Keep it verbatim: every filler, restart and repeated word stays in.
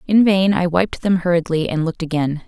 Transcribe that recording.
In vain I wiped them hurriedly and looked again.